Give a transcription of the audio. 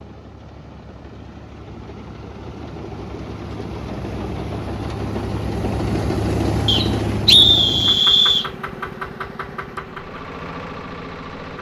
(no speech)